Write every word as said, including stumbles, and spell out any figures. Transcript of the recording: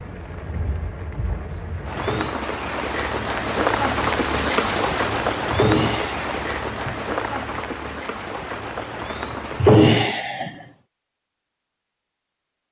(no speech)